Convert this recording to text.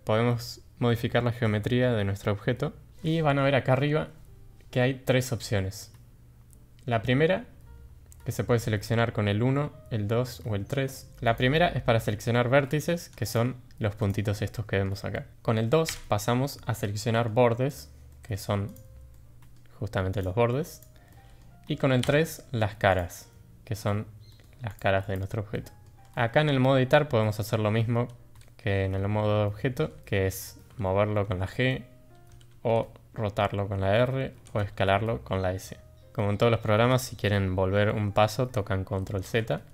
Podemos modificar la geometría de nuestro objeto y van a ver acá arriba que hay 3 opciones. La primera, que se puede seleccionar con el 1, el 2 o el 3. La primera es para seleccionar vértices, que son los puntitos estos que vemos acá. Con el 2 pasamos a seleccionar bordes, que son justamente los bordes. Y con el 3 las caras, que son las caras de nuestro objeto. Acá en el modo editar podemos hacer lo mismo que en el modo de objeto, que es moverlo con la G, o rotarlo con la R, o escalarlo con la S. Como en todos los programas, si quieren volver un paso, tocan Control Z.